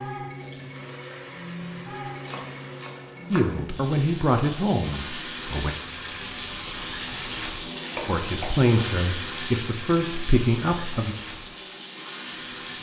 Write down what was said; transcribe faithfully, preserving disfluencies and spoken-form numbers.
Healed, or when he brought it home, or when work is plain, sir. It's the first picking up of